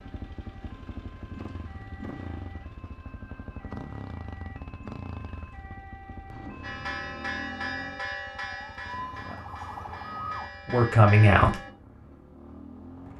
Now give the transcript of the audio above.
We're coming out.